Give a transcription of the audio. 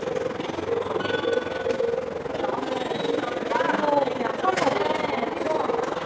(no speech)